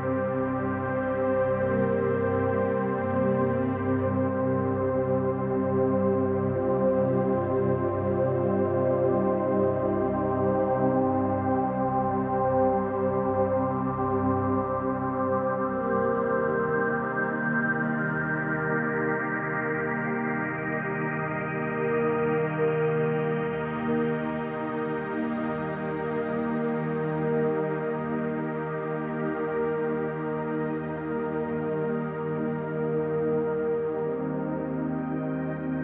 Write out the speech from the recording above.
(no speech)